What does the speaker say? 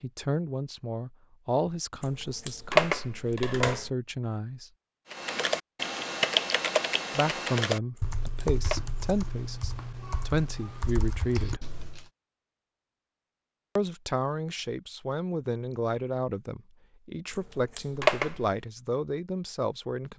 He turned once more, all his consciousness concentrated in his searching eyes. Back from them, a pace, 10 paces, 20, we retreated. Rows of towering shapes swam within and glided out of them, each reflecting the vivid light as though they themselves were in